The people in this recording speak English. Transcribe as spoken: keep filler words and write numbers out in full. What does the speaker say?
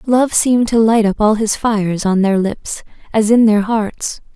Love seemed to light up all his fires on their lips, as in their hearts.